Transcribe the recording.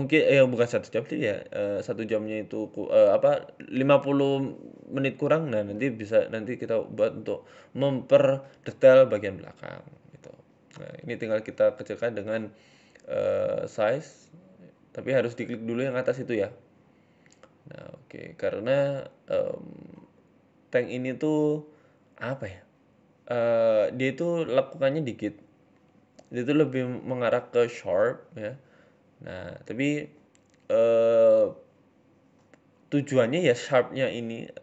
Mungkin bukan 1 jam sih ya, 1 jamnya itu 50 menit kurang, nah nanti kita buat untuk memperdetail bagian belakang gitu. Nah, ini tinggal kita kecilkan dengan size, tapi harus diklik dulu yang atas itu ya. Nah, oke. Karena tank ini tuh apa ya? Dia itu lekukannya dikit. Dia itu lebih mengarah ke sharp ya. Nah, tapi tujuannya ya sharp-nya ini